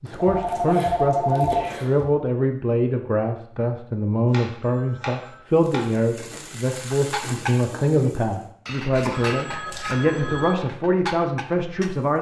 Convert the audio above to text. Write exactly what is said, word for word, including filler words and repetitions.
The scorched furnace breath wind shriveled every blade of grass, dust, and the moan of starving stock filled the air. Vegetables became a thing of the past. We tried to turn it, and yet with the rush of forty thousand fresh troops of our